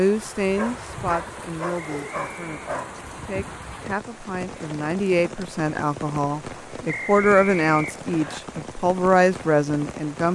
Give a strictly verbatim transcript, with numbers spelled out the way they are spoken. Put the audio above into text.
Loose stains, spots, and mildew from furniture. Take half a pint of ninety-eight percent alcohol, a quarter of an ounce each of pulverized resin, and gum